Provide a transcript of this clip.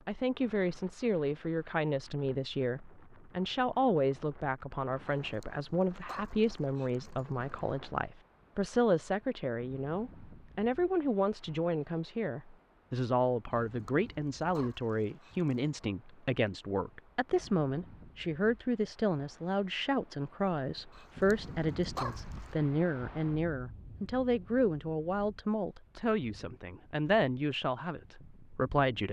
I thank you very sincerely for your kindness to me this year, and shall always look back upon our friendship as one of the happiest memories of my college life. Priscilla's secretary, you know, and everyone who wants to join comes here. This is all a part of the great and salutary human instinct against work. At this moment, she heard through the stillness loud shouts and cries, first at a distance, then nearer and nearer, until they grew into a wild tumult. Tell you something, and then you shall have it, replied Judith.